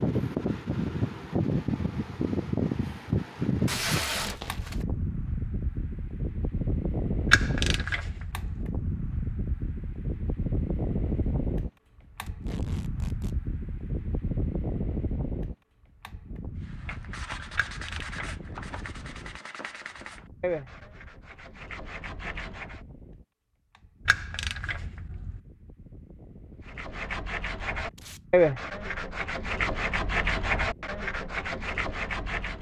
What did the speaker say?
Evet. Evet.